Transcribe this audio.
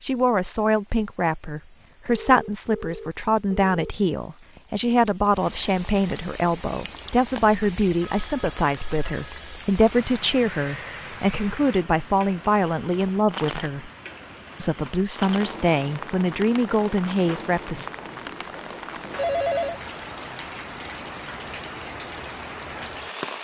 She wore a soiled pink wrapper. Her satin slippers were trodden down at heel, and she had a bottle of champagne at her elbow. Dazzled by her beauty, I sympathized with her, endeavored to cheer her, and concluded by falling violently in love with her. It was of a blue summer's day, when the dreamy golden haze wrapped the